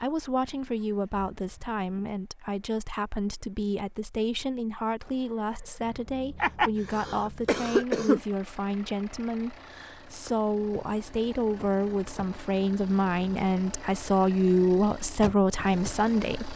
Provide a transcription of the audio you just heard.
I was watching for you about this time, and I just happened to be at the station in Hartley last Saturday when you got off the train with your fine gentleman. So I stayed over with some friends of mine and I saw you several times Sunday.